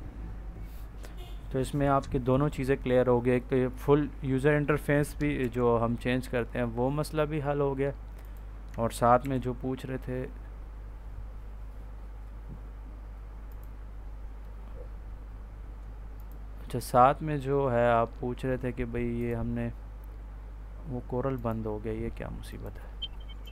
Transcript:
तो इसमें आपकी दोनों चीज़ें क्लियर हो गई। तो ये फुल यूज़र इंटरफेस भी जो हम चेंज करते हैं वो मसला भी हल हो गया, और साथ में जो पूछ रहे थे अच्छा, साथ में जो है आप पूछ रहे थे कि भाई ये हमने वो कोरल बंद हो गया, ये क्या मुसीबत है।